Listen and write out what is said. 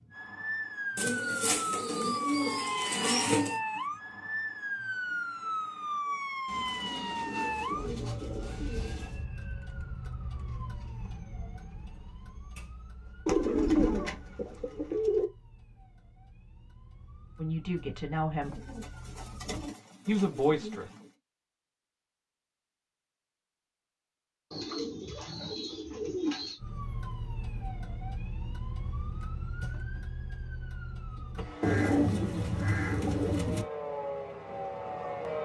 When you do get to know him. He was a boisterous.